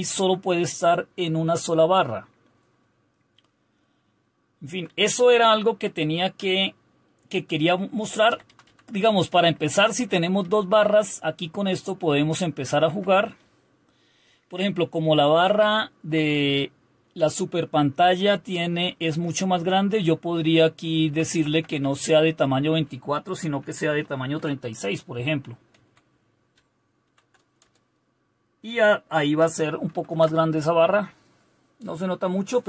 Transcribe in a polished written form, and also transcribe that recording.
y solo puede estar en una sola barra. En fin, eso era algo que quería mostrar. Digamos, para empezar, si tenemos dos barras, aquí con esto podemos empezar a jugar. Por ejemplo, como la barra de la super pantalla es mucho más grande, yo podría aquí decirle que no sea de tamaño 24, sino que sea de tamaño 36, por ejemplo. Y ahí va a ser un poco más grande esa barra. No se nota mucho,